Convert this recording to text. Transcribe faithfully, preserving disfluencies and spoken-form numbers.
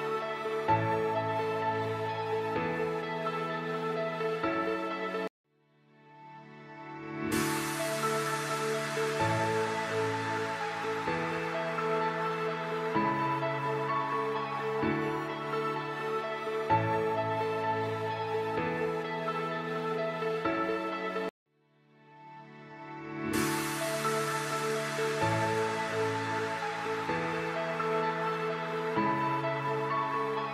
(no speech)